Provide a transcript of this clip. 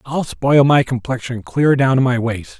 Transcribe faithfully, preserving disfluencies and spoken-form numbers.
I'll spoil my complexion clear down to my waist.